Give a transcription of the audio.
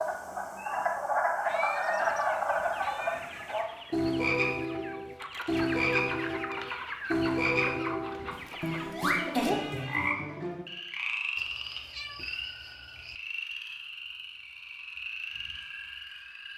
(no speech)